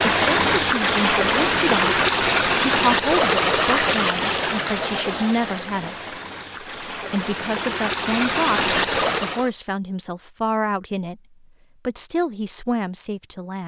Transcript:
With just as she was being so whisked off, he caught hold of it with both hands and said she should never have it. And because of that one thought, the horse found himself far out in it, but still he swam safe to land.